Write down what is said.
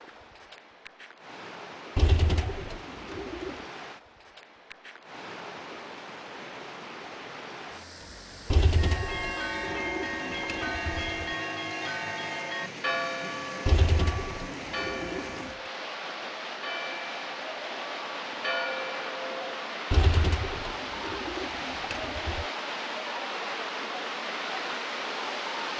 (no speech)